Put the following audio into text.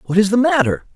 What is the matter?